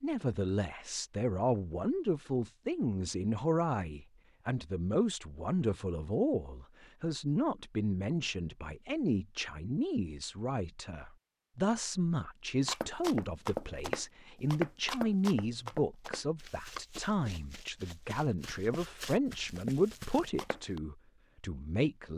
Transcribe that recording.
Nevertheless, there are wonderful things in Horai, and the most wonderful of all has not been mentioned by any Chinese writer. Thus much is told of the place in the Chinese books of that time, which the gallantry of a Frenchman would put it to make